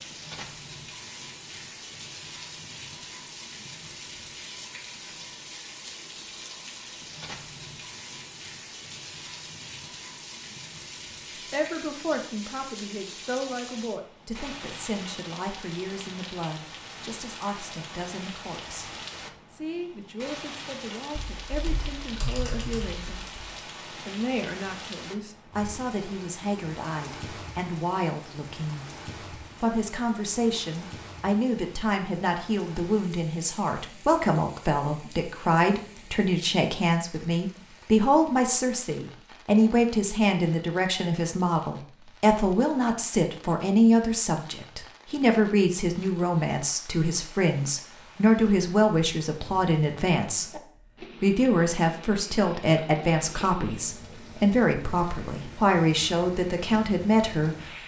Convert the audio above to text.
Ever before King Papa behaved so like a boy. To think that sin should lie for years in the blood, just as arsenic does in a corpse. See, the jewels that stud the walls have every tint and color of your rainbow. And they are not so loose. I saw that he was haggard-eyed and wild-looking. From his conversation, I knew that time had not healed the wound in his heart. "Welcome, old fellow," Dick cried, turning to shake hands with me. "Behold my Circe!" And he waved his hand in the direction of his model. "Ethel will not sit for any other subject." He never reads his new romance to his friends, nor do his well-wishers applaud in advance. Reviewers have first tilt at advance copies, and very properly. Inquiries showed that the Count had met her